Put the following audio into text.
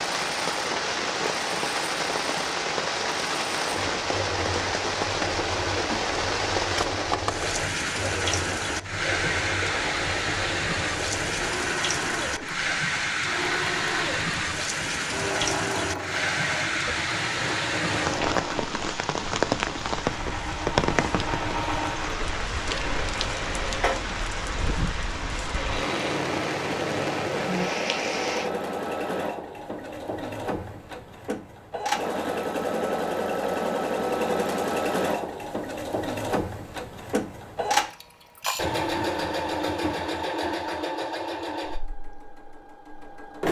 (no speech)